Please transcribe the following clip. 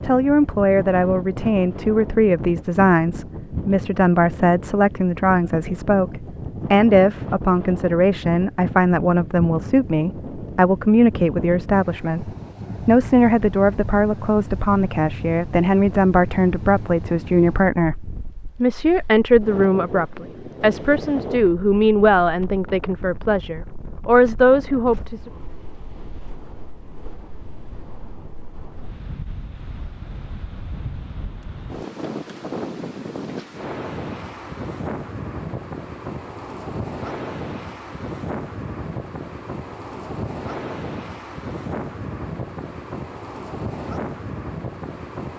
"Tell your employer that I will retain 2 or 3 of these designs," Mr. Dunbar said, selecting the drawings as he spoke, "and if, upon consideration, I find that one of them will suit me, I will communicate with your establishment." No sooner had the door of the parlour closed upon the cashier than Henry Dunbar turned abruptly to his junior partner. Monsieur entered the room abruptly, as persons do who mean well and think they confer pleasure, or as those who hope to